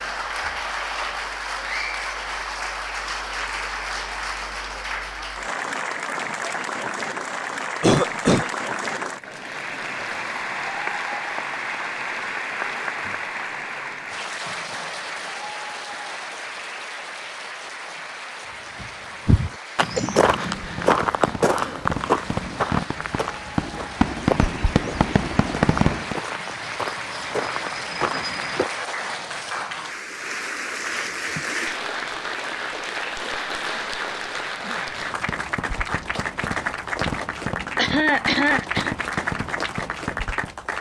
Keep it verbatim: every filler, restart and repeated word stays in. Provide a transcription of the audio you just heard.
(no speech)